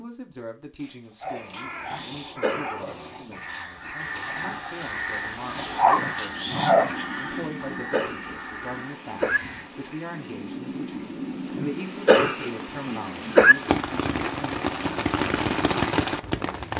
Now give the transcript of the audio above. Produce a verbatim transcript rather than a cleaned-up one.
who has observed the teaching of school music in any particular musical instrumental cannot fail to have remarked the great diversity employed by different teachers regarding the facts which we are engaged in teaching, and the equal diversity of terminology used in teaching the simple and the complex.